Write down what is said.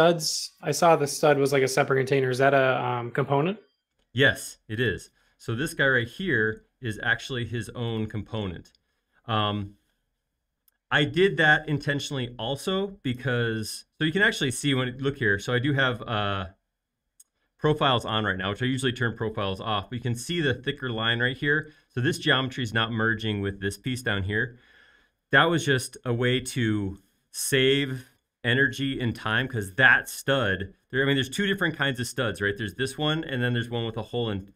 studs. I saw the stud was like a separate container. Is that a component? Yes, it is. So this guy right here is actually his own component. I did that intentionally also because, so you can actually see when, look here. So I do have profiles on right now, which I usually turn profiles off. But you can see the thicker line right here. So this geometry is not merging with this piece down here. That was just a way to save energy and time, because that stud, I mean, there's two different kinds of studs, right? There's this one, and then there's one with a hole in